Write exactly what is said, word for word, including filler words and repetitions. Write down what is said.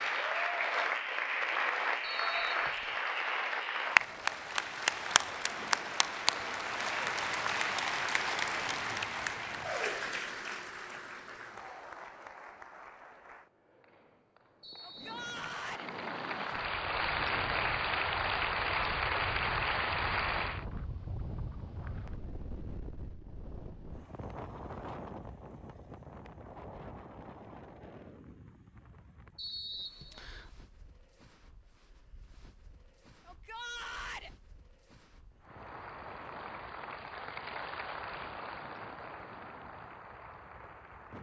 (no speech)